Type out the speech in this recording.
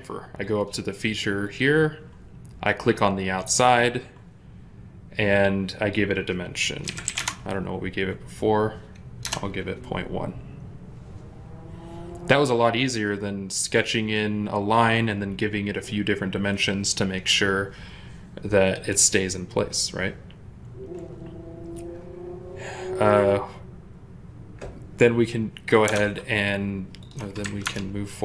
I go up to the feature here, I click on the outside, and I give it a dimension. I don't know what we gave it before. I'll give it 0.1. That was a lot easier than sketching in a line and then giving it a few different dimensions to make sure that it stays in place, right? Then we can go ahead and then we can move forward.